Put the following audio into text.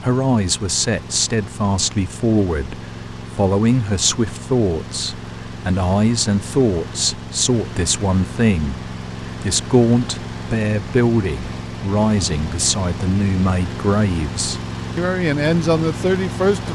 Her eyes were set steadfastly forward, following her swift thoughts, and eyes and thoughts sought this one thing, this gaunt, bare building rising beside the new-made graves. Marion ends on the 31st